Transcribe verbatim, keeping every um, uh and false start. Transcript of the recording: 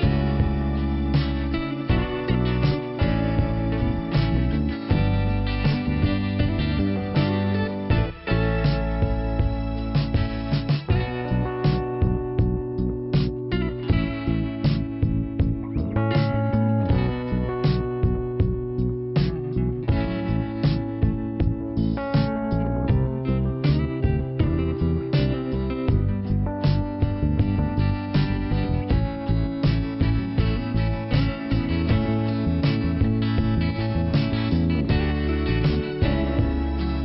(no speech)